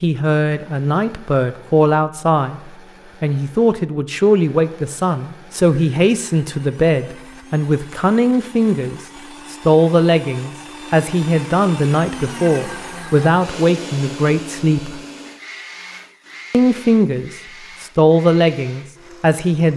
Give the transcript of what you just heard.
He heard a night bird call outside, and he thought it would surely wake the sun. So he hastened to the bed, and with cunning fingers stole the leggings, as he had done the night before, without waking the great sleeper. Cunning fingers stole the leggings, as he had